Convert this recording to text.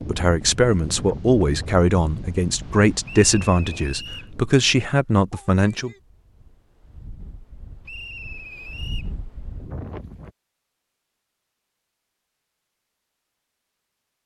But her experiments were always carried on against great disadvantages because she had not the financial